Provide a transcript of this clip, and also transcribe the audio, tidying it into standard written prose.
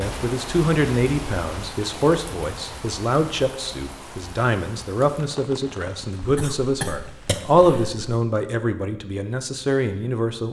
With his 280 pounds, his hoarse voice, his loud chuck suit, his diamonds, the roughness of his address, and the goodness of his heart, all of this is known by everybody to be a necessary and universal